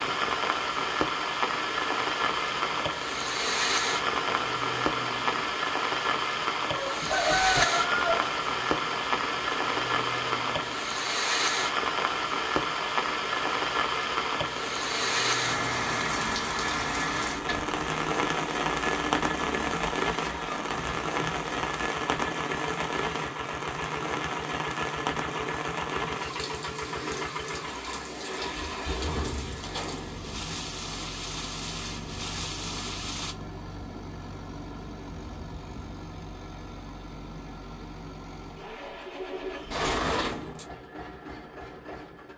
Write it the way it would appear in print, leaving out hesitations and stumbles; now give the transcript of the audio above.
(no speech)